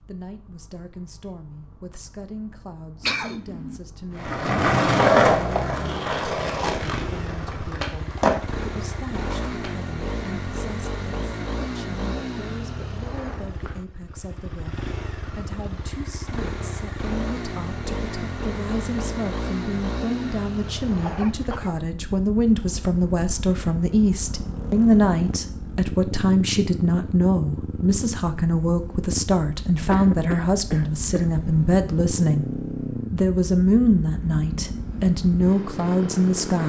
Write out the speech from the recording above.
The night was dark and stormy, with scudding clouds so dense as to make the fearful. It was thatched with heaven, and possessed but a flat chimney that rose but little above the apex of the roof, and had 2 slits set beneath the top to protect the rising smoke from being thrown down the chimney into the cottage when the wind was from the west or from the east. During the night, at what time she did not know, Mrs. Hockin awoke with a start, and found that her husband was sitting up in bed listening. There was a moon that night, and no clouds in the sky.